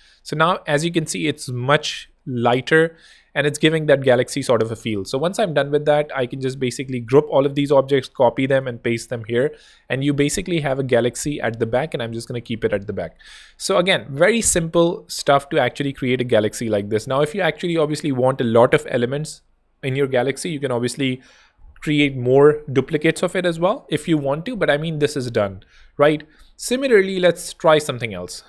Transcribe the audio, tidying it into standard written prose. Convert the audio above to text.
So now, as you can see, it's much lighter and it's giving that galaxy sort of a feel. So once I'm done with that, I can just basically group all of these objects, copy them and paste them here. And you basically have a galaxy at the back, and I'm just going to keep it at the back. So again, very simple stuff to actually create a galaxy like this. Now, if you actually obviously want a lot of elements in your galaxy, you can obviously create more duplicates of it as well if you want to, but I mean, this is done, right? Similarly, let's try something else.